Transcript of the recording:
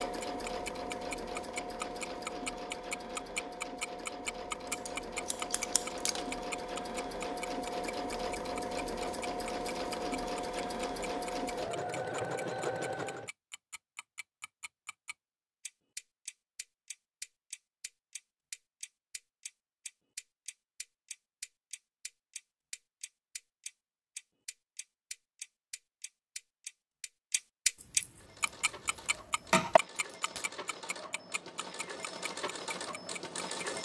(no speech)